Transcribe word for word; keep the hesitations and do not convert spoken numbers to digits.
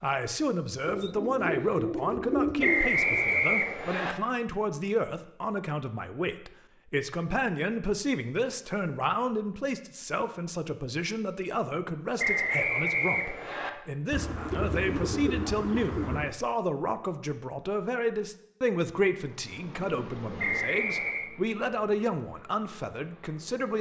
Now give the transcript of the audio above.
I soon observed that the one I rode upon could not keep pace with the other, but inclined towards the earth on account of my weight. Its companion, perceiving this, turned round and placed itself in such a position that the other could rest its head on its rump. In this manner they proceeded till noon, when I saw the rock of Gibraltar very distinct. With great fatigue cut open one of these eggs. We let out a young one, unfeathered, considerably